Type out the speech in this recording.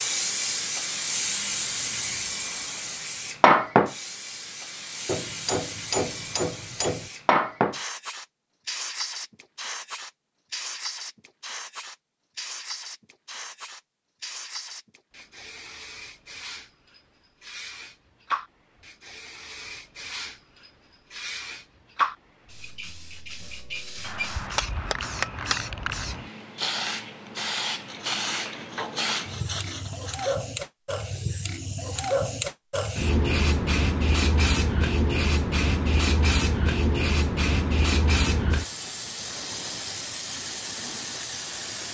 (no speech)